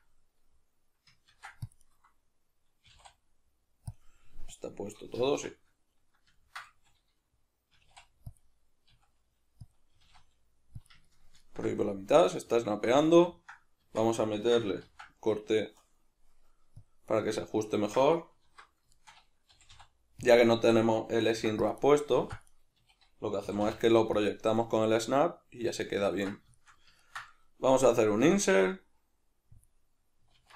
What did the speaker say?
Está puesto todo, sí. Por ahí por la mitad, se está snapeando. Vamos a meterle corte para que se ajuste mejor. Ya que no tenemos el Easing Wrap puesto, lo que hacemos es que lo proyectamos con el snap y ya se queda bien. Vamos a hacer un insert.